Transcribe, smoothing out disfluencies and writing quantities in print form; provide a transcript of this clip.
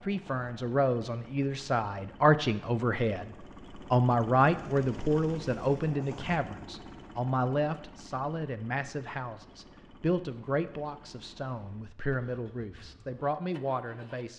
Tree ferns arose on either side, arching overhead. On my right were the portals that opened into caverns. On my left, solid and massive houses, built of great blocks of stone with pyramidal roofs. They brought me water in a basin.